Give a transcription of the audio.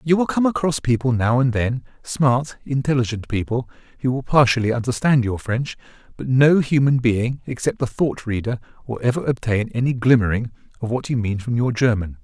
You will come across people now and then, smart, intelligent people, who will partially understand your French, but no human being, except the thought reader, will ever obtain any glimmering of what you mean from your German.